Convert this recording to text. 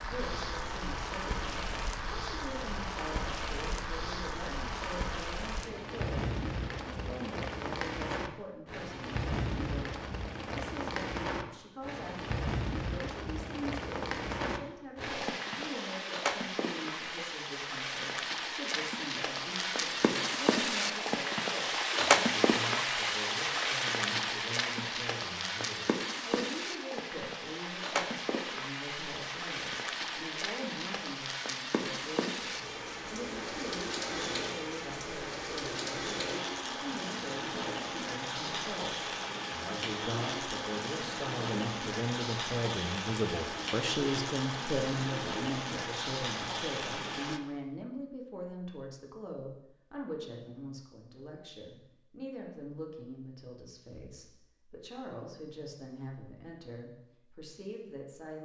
그렇지. 맞아. 사실은 for the environment, for the natural world, storm water is a very important person. This is when she calls out, "Don't you waste any space. You shouldn't have it there." Do you know that simply this is the concept? Should the sea be stricter or more resourceful? Well, these are really good. When you look at description, there's more assignments. All mountains seem to get ranger. And it's true, especially after extreme severe and very fast-moving storms. She is going to put on what will make her show in Matilda, and then ran nimbly before them towards the globe on which Edmund was going to lecture, neither of them looking in Matilda's face. But Charles, who just then happened to enter, perceived that